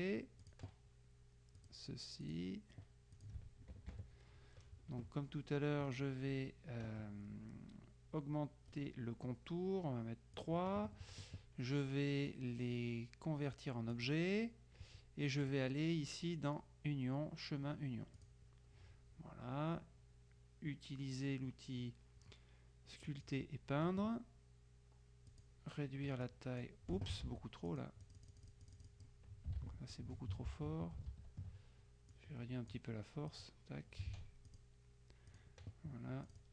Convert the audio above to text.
ceci. Donc comme tout à l'heure, je vais augmenter le contour, on va mettre 3. Je vais les convertir en objets et je vais aller ici dans Union, chemin Union. Voilà. Utiliser l'outil sculpter et peindre. Réduire la taille. Oups, beaucoup trop là. Là c'est beaucoup trop fort. Je vais réduire un petit peu la force. Tac. Voilà.